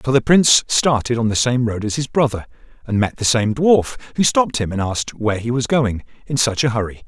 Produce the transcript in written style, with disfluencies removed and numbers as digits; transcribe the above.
For the prince started on the same road as his brother, and met the same dwarf, who stopped him and asked where he was going in such a hurry.